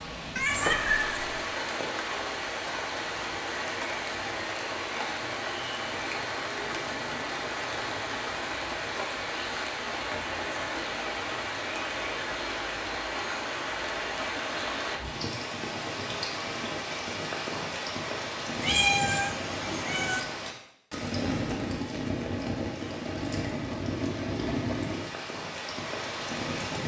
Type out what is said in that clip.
(no speech)